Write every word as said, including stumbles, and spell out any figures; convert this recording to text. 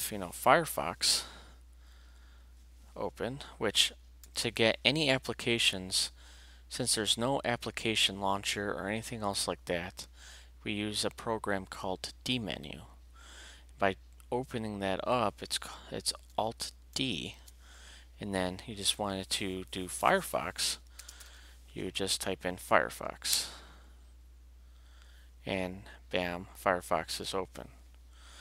you know, Firefox open, which to get any applications, since there's no application launcher or anything else like that, we use a program called dmenu. By opening that up, it's it's Alt D, and then you just wanted to do Firefox, you just type in Firefox, and bam, Firefox is open.